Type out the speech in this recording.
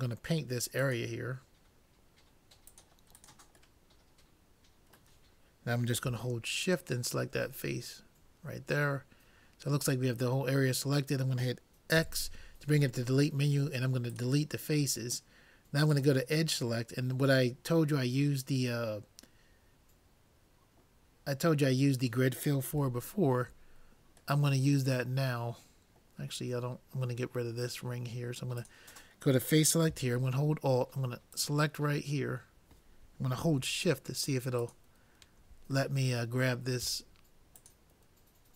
going to paint this area here. Now I'm just going to hold shift and select that face right there. So it looks like we have the whole area selected. I'm going to hit X to bring it to the delete menu, and I'm going to delete the faces. Now I'm going to go to edge select, and what I told you I used the grid fill for before. I'm going to use that now. Actually, I'm going to get rid of this ring here. So I'm going to go to face select here. I'm going to hold Alt. I'm going to select right here. I'm going to hold shift to see if it'll let me grab this